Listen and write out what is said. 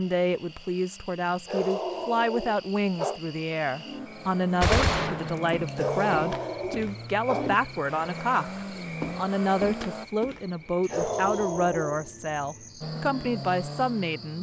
One day it would please Twardowski to fly without wings through the air. On another, to the delight of the crowd, to gallop backward on a cock. On another, to float in a boat without a rudder or sail, accompanied by some maiden